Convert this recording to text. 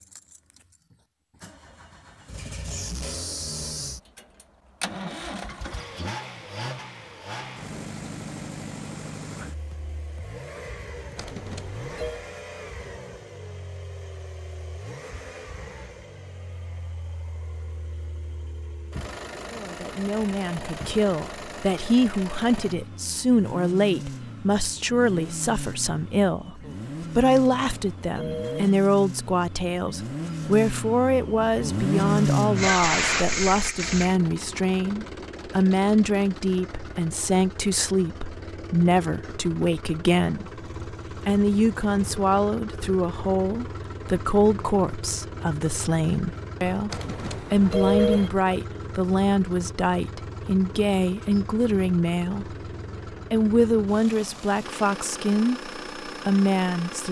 No man could kill, that he who hunted it soon or late must surely suffer some ill. But I laughed at them and their old squaw tales, wherefore it was beyond all laws that lust of man restrain. A man drank deep and sank to sleep, never to wake again. And the Yukon swallowed through a hole the cold corpse of the slain. And blinding bright the land was dight in gay and glittering mail, and with a wondrous black fox skin, a man